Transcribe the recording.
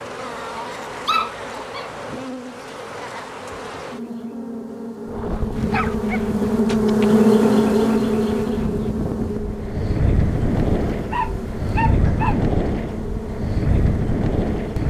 (no speech)